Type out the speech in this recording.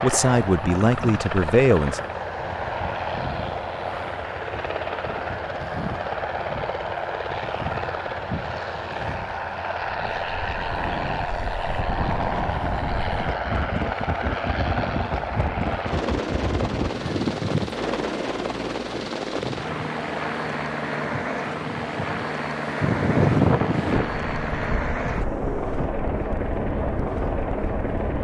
What side would be likely to prevail in